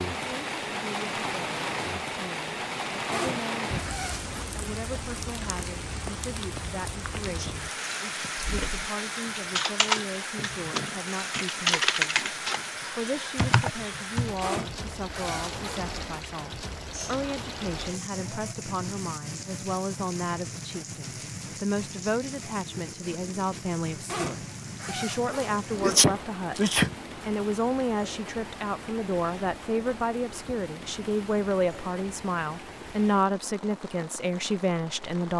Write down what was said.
Whatever personal hazard contribute to that inspiration, which the partisans of the civil American George have not ceased to hope for. For this she was prepared to do all, to suffer all, to sacrifice all. Early education had impressed upon her mind, as well as on that of the chieftain, the most devoted attachment to the exiled family of Stuart. She shortly afterwards left the hut, and it was only as she tripped out from the door that, favored by the obscurity, she gave Waverley a parting smile and nod of significance ere she vanished in the dark.